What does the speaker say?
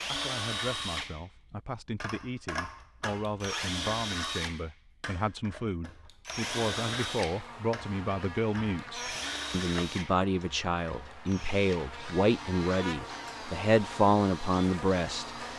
After I had dressed myself, I passed into the eating, or rather embalming chamber, and had some food, which was, as before, brought to me by the girl mutes. The naked body of a child, impaled, white and ruddy, the head fallen upon the breast,